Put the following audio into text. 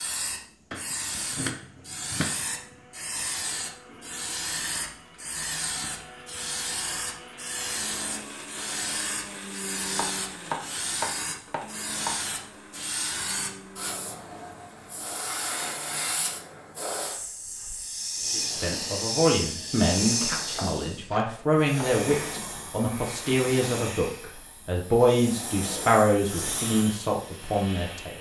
Of a volume. Men catch knowledge by throwing their wit on the posteriors of a book, as boys do sparrows with clean salt upon their tails.